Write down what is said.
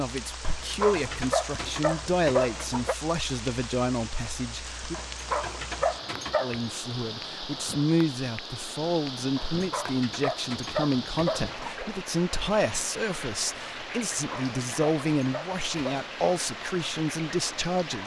of its peculiar construction dilates and flushes the vaginal passage with fluid, which smooths out the folds and permits the injection to come in contact with its entire surface, instantly dissolving and washing out all secretions and discharges.